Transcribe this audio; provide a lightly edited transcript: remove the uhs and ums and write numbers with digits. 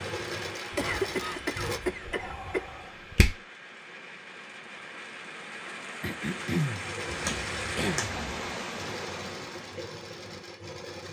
(no speech)